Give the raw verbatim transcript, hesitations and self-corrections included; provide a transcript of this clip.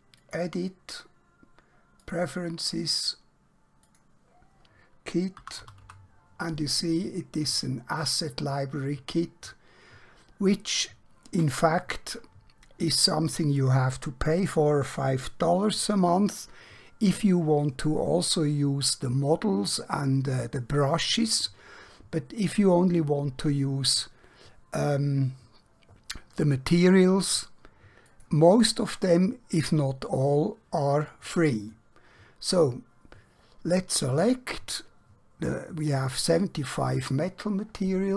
edit preferences kit, and you see it is an asset library kit, which in fact is something you have to pay for five dollars a month if you want to also use the models and uh, the brushes. But if you only want to use um, the materials, most of them, if not all, are free. So let's select, the, we have seventy-five metal materials.